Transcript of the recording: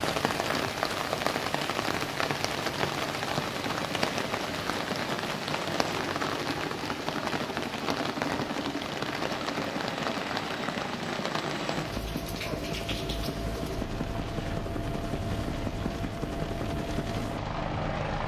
(no speech)